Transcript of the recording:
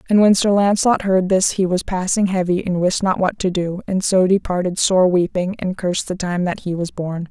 And when Sir Launcelot heard this, he was passing heavy, and wist not what to do, and so departed sore weeping, and cursed the time that he was born.